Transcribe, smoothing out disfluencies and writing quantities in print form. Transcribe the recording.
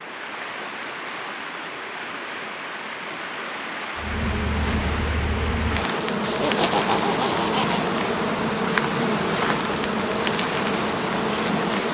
(no speech)